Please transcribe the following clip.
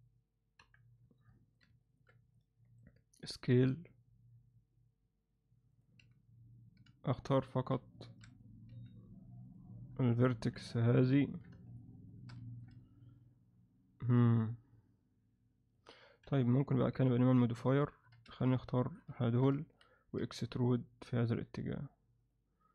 سكيل، اختار فقط الفيرتكس هذه. طيب ممكن بقى كان بنعمل موديفاير، خلينا نختار هدول واكسترود في هذا الاتجاه.